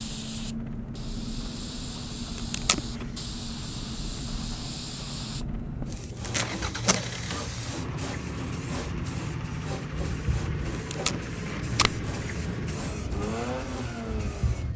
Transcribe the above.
(no speech)